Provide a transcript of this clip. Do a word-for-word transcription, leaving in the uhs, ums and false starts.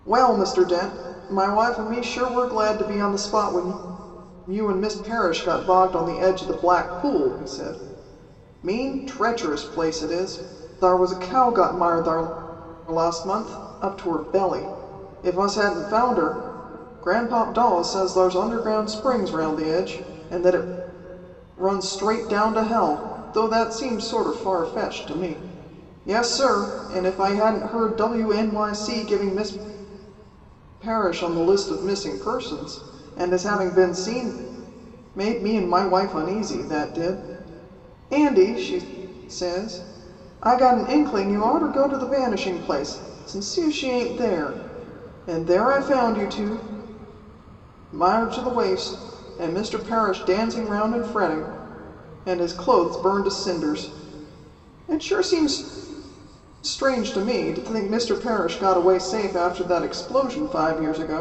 "Well, Mister Dent, my wife and me sure were glad to be on the spot when you and Miss Parrish got bogged on the edge of the Black Pool," he said. "Mean, treacherous place it is. Thar was a cow got mired thar last month, up to her belly. If us hadn't found her Granpop Dawes says thar's underground springs round the edge, and that it runs straight down to hell, though that seems sorter far-fetched to me. Yes, sir, and if I hadn't heard W N Y C giving Miss Parrish on the list of missing persons, and as having been seen, made me and my wife uneasy, that did. Andy," she says, "I got an inkling you oughter go to the vanishing place, and see if she ain't there. And there I found you two, mired to the waist, and Mister Parrish dancing round and fretting, and his clothes burned to cinders. It sure seems strange to me to think Mister Parrish got away safe after that explosion five years ago.